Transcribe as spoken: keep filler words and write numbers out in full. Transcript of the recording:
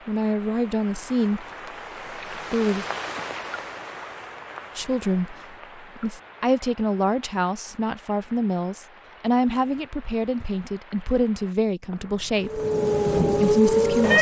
When I arrived on the scene, there were children. I have taken a large house not far from the mills, and I am having it prepared and painted and put into very comfortable shape." And to Missus Kimball's